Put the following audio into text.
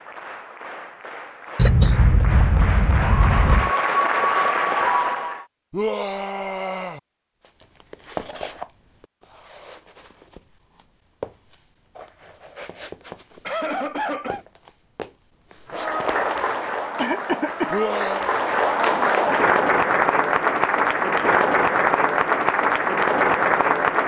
(no speech)